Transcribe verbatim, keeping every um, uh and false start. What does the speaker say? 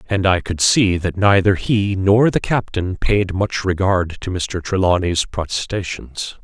and I could see that neither he nor the captain paid much regard to Mister Trelawney's protestations.